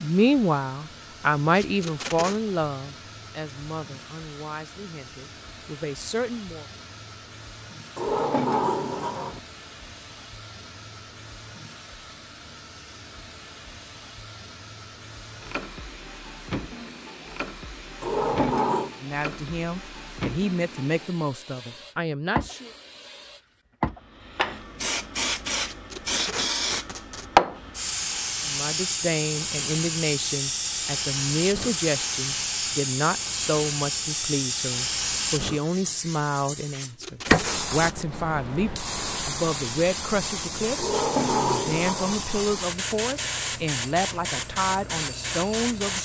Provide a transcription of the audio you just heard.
Meanwhile, I might even fall in love, as mother unwisely hinted, with a certain mortal. Mattered to him, and he meant to make the most of it. I am not sure. My disdain and indignation at the mere suggestion did not so much displease her, for she only smiled and answered. Waxing fire leaped above the red crest of the cliffs, danced on the pillars of the forest, and lapped like a tide on the stones of the